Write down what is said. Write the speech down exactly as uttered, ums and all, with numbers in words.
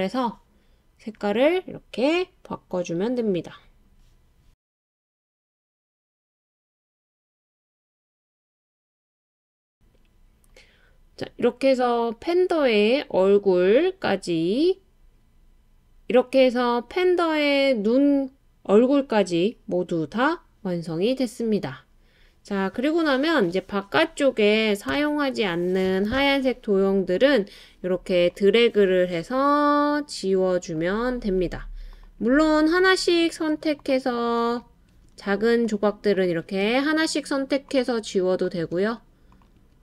그래서 색깔을 이렇게 바꿔주면 됩니다. 자, 이렇게 해서 팬더의 얼굴까지, 이렇게 해서 팬더의 눈, 얼굴까지 모두 다 완성이 됐습니다. 자, 그리고 나면 이제 바깥쪽에 사용하지 않는 하얀색 도형들은 이렇게 드래그를 해서 지워주면 됩니다. 물론 하나씩 선택해서, 작은 조각들은 이렇게 하나씩 선택해서 지워도 되고요.